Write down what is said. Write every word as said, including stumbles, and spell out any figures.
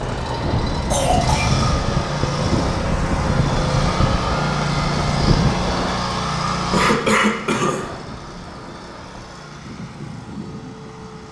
(no speech)